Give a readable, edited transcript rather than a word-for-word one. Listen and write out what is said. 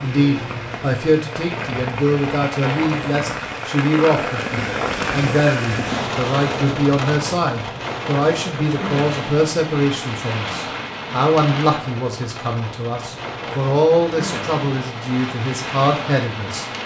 Indeed, I fear to take thee and go without her leave, lest she be wroth with me. And verily, the right would be on her side, for I should be the cause of her separation from us. How unlucky was his coming to us, for all this trouble is due to his hard-headedness.